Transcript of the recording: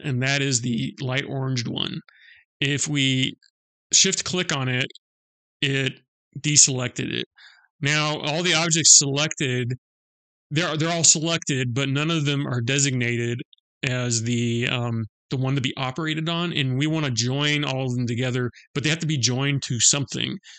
and that is the light oranged one. If we shift click on it, it deselected it. Now, all the objects selected, they're all selected, but none of them are designated as the one to be operated on, and we want to join all of them together, but they have to be joined to something.